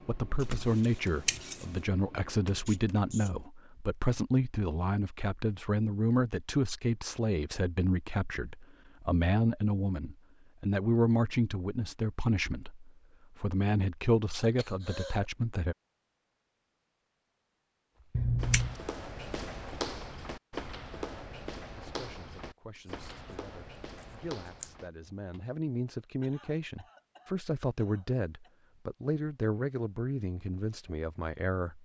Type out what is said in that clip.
What the purpose or nature of the general exodus we did not know, but presently through the line of captives ran the rumor that 2 escaped slaves had been recaptured, a man and a woman, and that we were marching to witness their punishment. For the man had killed a Sagoth of the detachment that had... Questions as to whether Gilax, that is men, have any means of communication. First I thought they were dead, but later their regular breathing convinced me of my error.